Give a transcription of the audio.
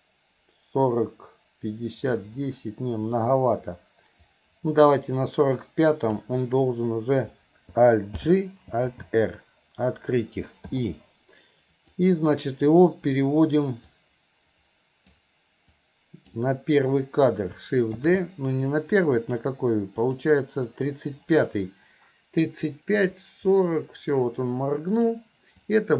40, 50, 10, не, многовато. Ну, давайте на 45-м он должен уже Alt-G, Alt-R открыть их. И значит его переводим на первый кадр. Shift-D, ну не на первый, это на какой? Получается 35-й. 35, 40, все, вот он моргнул. Это